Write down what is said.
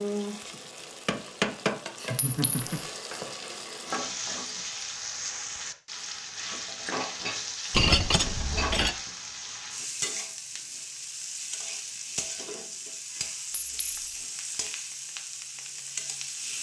(no speech)